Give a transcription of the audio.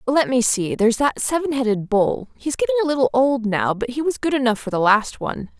Let me see, there's that 7-headed bull. He's getting a little old now, but he was good enough for the last one.